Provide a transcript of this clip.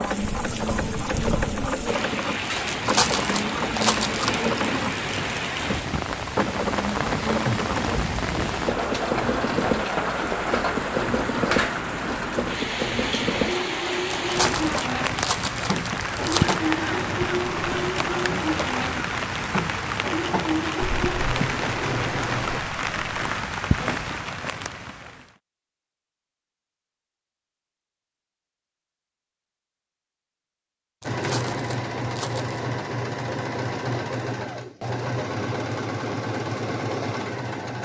(no speech)